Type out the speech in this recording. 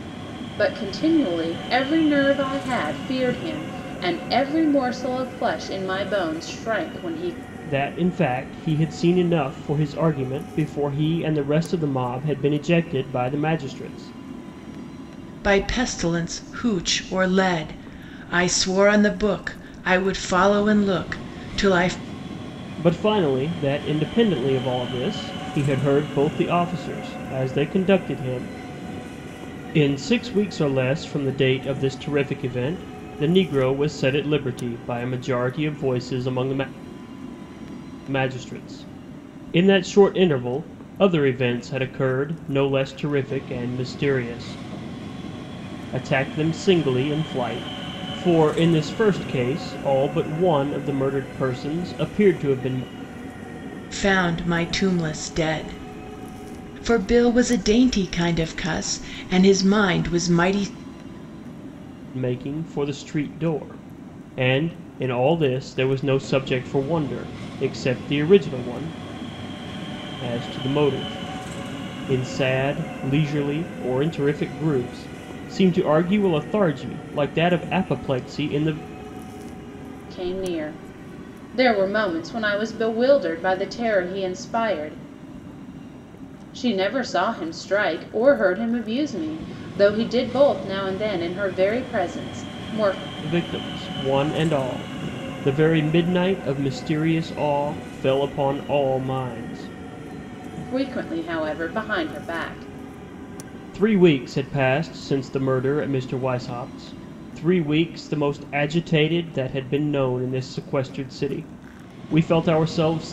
But continually every nerve I had feared him, and every morsel of flesh in my bones shrank when he... That, in fact, he had seen enough for his argument before he and the rest of the mob had been ejected by the magistrates. By pestilence, hooch, or lead, I swore on the book I would follow and look till I... But finally, that independently of all this, he had heard both the officers, as they conducted him. In 6 weeks or less from the date of this terrific event, the Negro was set at liberty by a majority of voices among the magistrates. In that short interval, other events had occurred no less terrific and mysterious. Attack them singly in flight, for in this first case all but one of the murdered persons appeared to have been found my tombless dead. For Bill was a dainty kind of cuss, and his mind was mighty making for the street door. And in all this there was no subject for wonder, except the original one, as to the motive. In sad, leisurely, or in terrific groups, seemed to argue a lethargy like that of apoplexy in the... came near. There were moments when I was bewildered by the terror he inspired. She never saw him strike or heard him abuse me, though he did both now and then in her very presence. More victims, one and all. The very midnight of mysterious awe fell upon all minds. Frequently, however, behind her back. 3 weeks had passed since the murder at Mr. Weishaupt's. 3 weeks the most agitated that had been known in this sequestered city. We felt ourselves